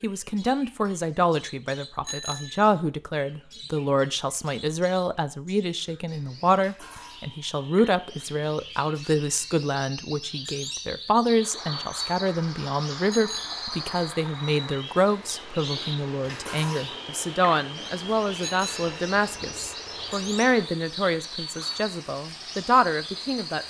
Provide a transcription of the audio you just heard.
He was condemned for his idolatry by the prophet Ahijah, who declared, "The Lord shall smite Israel as a reed is shaken in the water, and he shall root up Israel out of this good land which he gave to their fathers, and shall scatter them beyond the river, because they have made their groves, provoking the Lord to anger." Of Sidon, as well as a vassal of Damascus, for he married the notorious princess Jezebel, the daughter of the king of that